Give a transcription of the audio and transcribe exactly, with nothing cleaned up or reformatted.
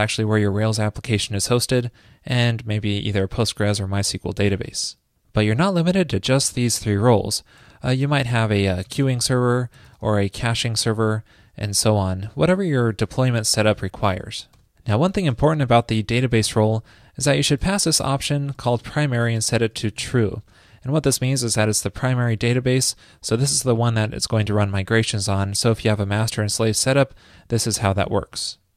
actually where your Rails application is hosted, and maybe either a Postgres or MySQL database. But you're not limited to just these three roles. Uh, you might have a, a queuing server or a caching server, and so on, whatever your deployment setup requires. Now, one thing important about the database role is that you should pass this option called primary and set it to true. And what this means is that it's the primary database, so this is the one that it's going to run migrations on. So if you have a master and slave setup, this is how that works.